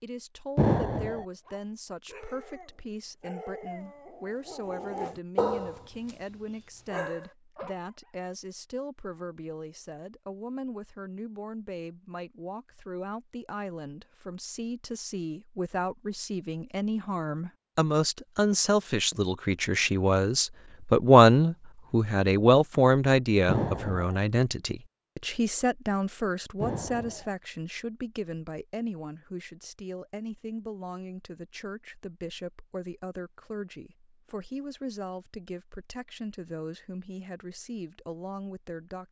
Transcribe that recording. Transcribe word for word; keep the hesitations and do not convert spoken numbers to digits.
It is told that there was then such perfect peace in Britain wheresoever the dominion of King Edwin extended, that, as is still proverbially said, a woman with her new-born babe might walk throughout the island from sea to sea without receiving any harm. A most unselfish little creature she was, but one who had a well-formed idea of her own identity. He set down first what satisfaction should be given by anyone who should steal anything belonging to the church, the bishop, or the other clergy, for he was resolved to give protection to those whom he had received along with their doctrine